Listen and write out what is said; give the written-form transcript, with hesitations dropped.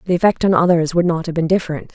The effect on others would not have been different.